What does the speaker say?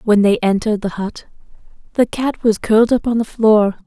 When they entered the hut, the cat was curled up on the floor,